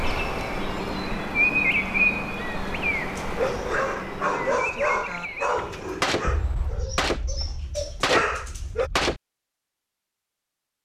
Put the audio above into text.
(no speech)